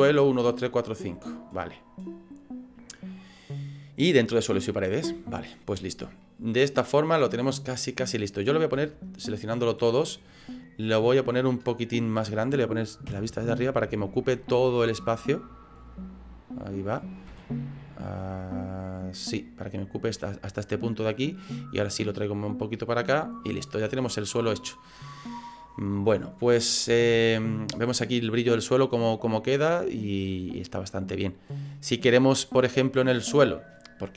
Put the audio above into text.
Suelo 1, 2, 3, 4, 5. Vale. Y dentro de suelos y paredes. Vale, pues listo. De esta forma lo tenemos casi listo. Yo lo voy a poner, seleccionándolo todos, lo voy a poner un poquitín más grande. Le voy a poner la vista desde arriba para que me ocupe todo el espacio. Ahí va. Sí, para que me ocupe hasta este punto de aquí. Y ahora sí lo traigo un poquito para acá. Y listo, ya tenemos el suelo hecho. Bueno, pues vemos aquí el brillo del suelo como queda y está bastante bien. Si queremos, por ejemplo, en el suelo, porque